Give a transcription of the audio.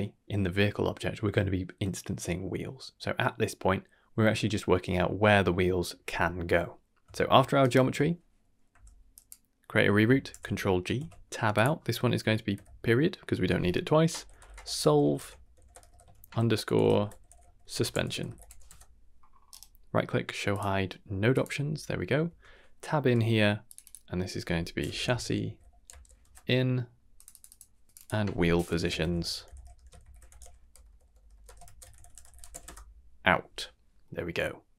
in the vehicle object, we're going to be instancing wheels. So at this point, we're actually just working out where the wheels can go. So after our geometry, create a reroute, Control G, tab out. This one is going to be period because we don't need it twice. Solve _ suspension. Right click, show hide node options. There we go. Tab in here, and this is going to be chassis in and wheel positions out. There we go.